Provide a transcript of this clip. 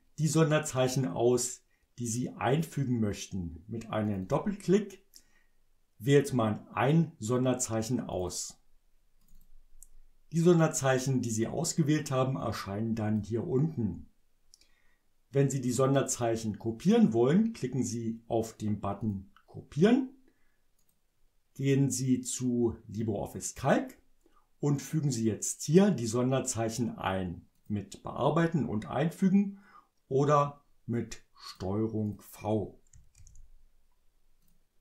die Sonderzeichen aus, die Sie einfügen möchten. Mit einem Doppelklick wählt man ein Sonderzeichen aus. Die Sonderzeichen, die Sie ausgewählt haben, erscheinen dann hier unten. Wenn Sie die Sonderzeichen kopieren wollen, klicken Sie auf den Button Kopieren, gehen Sie zu LibreOffice Calc und fügen Sie jetzt hier die Sonderzeichen ein. Mit Bearbeiten und Einfügen oder mit STRG V.